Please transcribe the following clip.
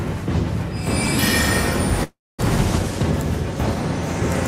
(no speech)